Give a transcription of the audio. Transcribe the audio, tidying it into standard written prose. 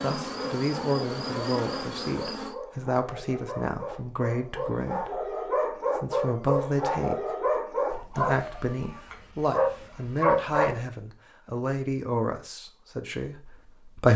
Thus do these organs of the world proceed, as thou perceivest now, from grade to grade, since from above they take, and act beneath, life, and merit high in heaven. "A lady o'er us," said she, "by